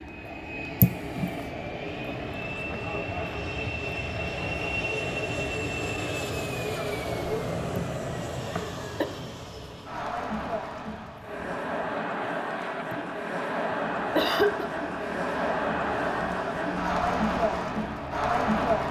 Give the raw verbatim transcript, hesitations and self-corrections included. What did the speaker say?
(no speech)